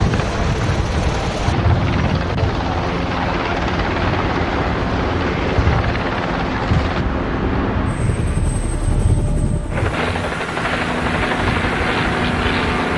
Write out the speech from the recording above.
(no speech)